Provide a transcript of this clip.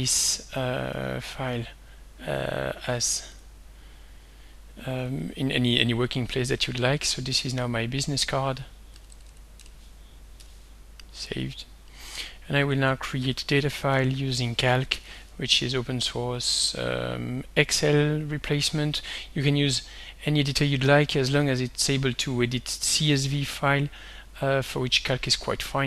this file as in any working place that you'd like. So this is now my business card saved, and I will now create a data file using Calc, which is open source Excel replacement. You can use any editor you'd like as long as it's able to edit CSV file, for which Calc is quite fine.